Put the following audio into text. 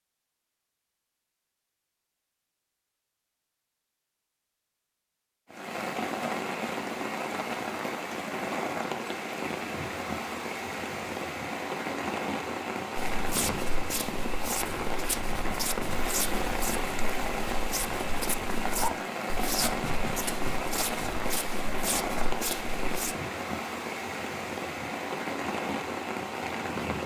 (no speech)